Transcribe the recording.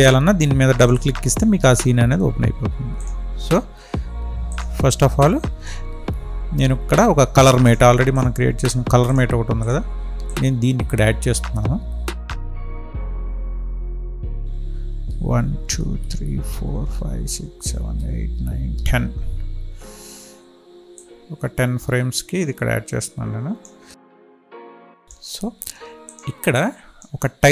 చేయాలన్నా దీని మీద డబుల్ క్లిక్ ఇస్తే మీకు ఆ సీన్ అనేది ఓపెన్ అయిపోతుంది. సో ఫస్ట్ ఆఫ్ ఆల్ నేను ఇక్కడ ఒక కలర్ మేట్ ఆల్రెడీ మనం క్రియేట్ చేసిన కలర్ మేట్ ఒకటి ఉంది కదా, నేను దీన్ని ఇక్కడ యాడ్ చేస్తున్నాను. 1 2 3 4 5 6 7 8 9 10 ఒక 10 ఫ్రేమ్స్కి ఇది ఇక్కడ యాడ్ చేస్తున్నాను నేను. సో ఇక్కడ ఒక